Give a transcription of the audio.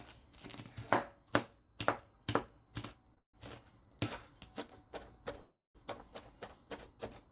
(no speech)